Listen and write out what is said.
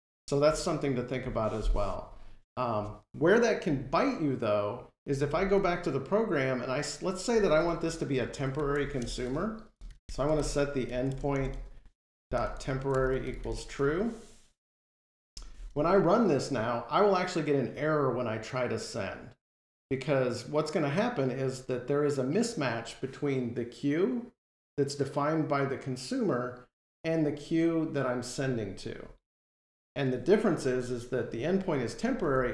So that's something to think about as well. Where that can bite you, though, is if I go back to the program and let's say that I want this to be a temporary consumer. So I want to set the endpoint.temporary equals true. When I run this now, I will actually get an error when I try to send, because what's going to happen is that there is a mismatch between the queue that's defined by the consumer and the queue that I'm sending to. And the difference is that the endpoint is temporary